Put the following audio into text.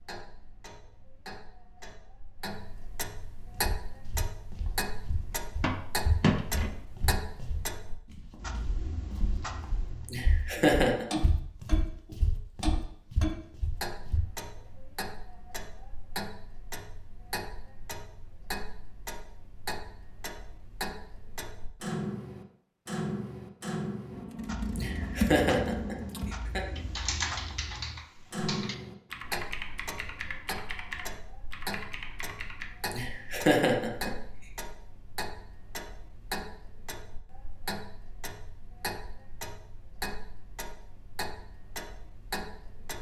(no speech)